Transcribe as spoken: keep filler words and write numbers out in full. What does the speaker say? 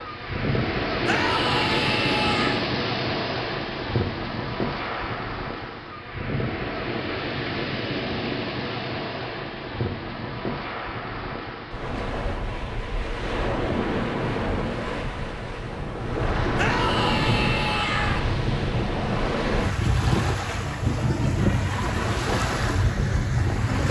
(no speech)